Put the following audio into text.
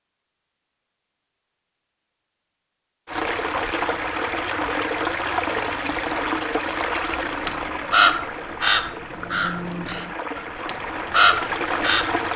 (no speech)